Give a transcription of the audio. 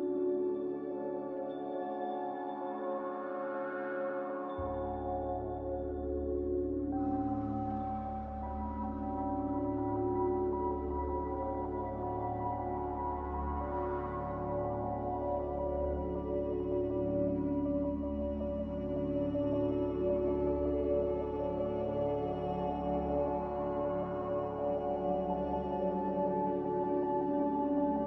(no speech)